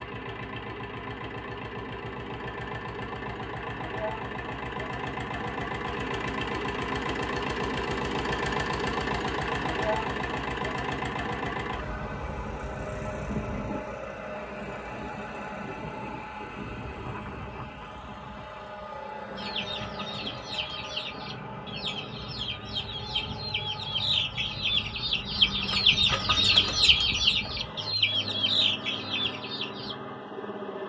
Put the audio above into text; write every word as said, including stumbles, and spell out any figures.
(no speech)